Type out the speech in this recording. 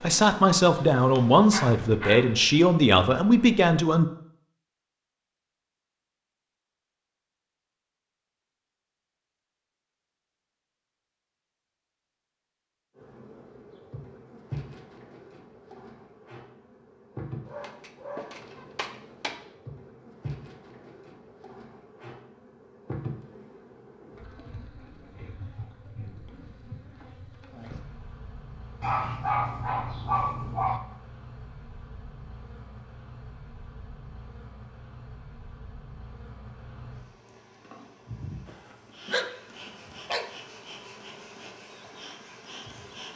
I sat myself down on one side of the bed and she on the other, and we began to